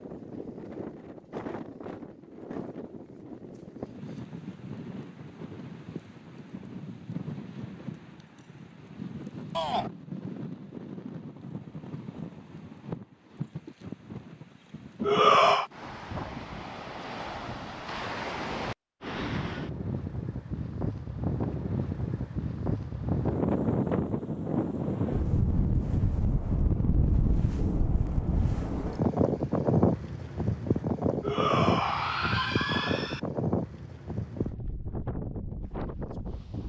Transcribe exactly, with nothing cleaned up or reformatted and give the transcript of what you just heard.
(no speech)